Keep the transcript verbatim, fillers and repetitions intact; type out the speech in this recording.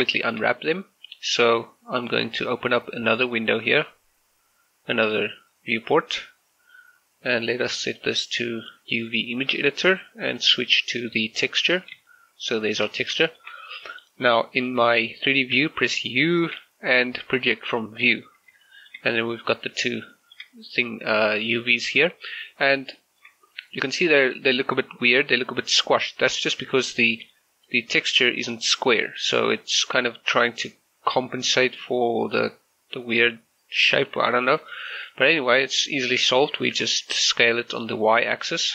quickly unwrap them. So I'm going to open up another window here, another viewport, and let us set this to U V image editor and switch to the texture. So there's our texture. Now in my three D view, press U and project from view, and then we've got the two thing uh, U Vs here, and you can see they they look a bit weird. They look a bit squashed. That's just because the the texture isn't square, so it's kind of trying to compensate for the the weird shape. I don't know, but anyway, it's easily solved. We just scale it on the Y-axis.